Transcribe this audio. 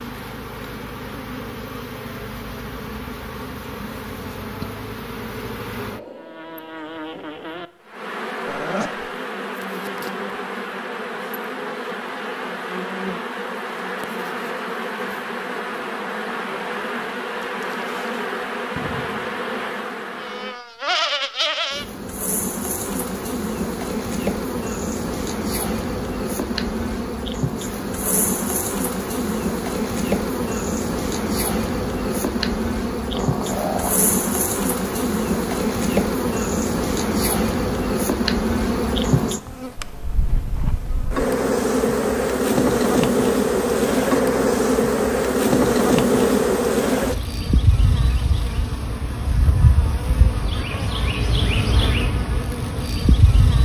(no speech)